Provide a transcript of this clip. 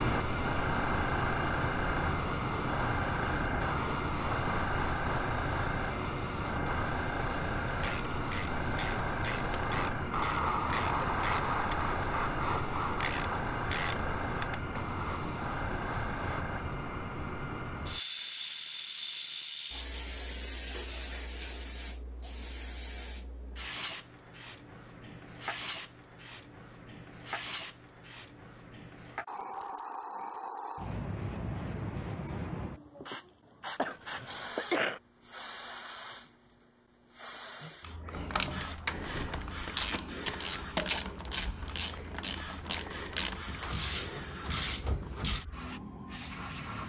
(no speech)